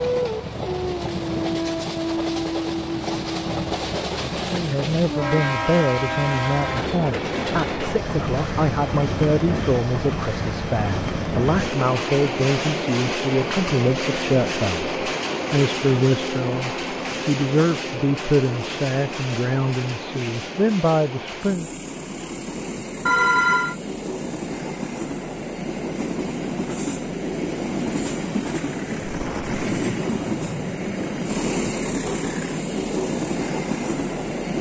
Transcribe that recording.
There's no being a bird if one's not a hare. At 6 o'clock I had my third instalment of Christmas fare. The last mouthful being consumed to the accompaniment of church bells. As for this fellow, he deserves to be put in a sack and drowned in the sea. Then by the spring...